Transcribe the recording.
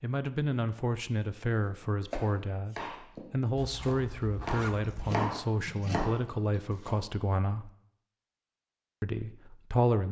It might have been an unfortunate affair for his poor dad, and the whole story threw a clear light upon the social and political life of Costaguana. Tolerance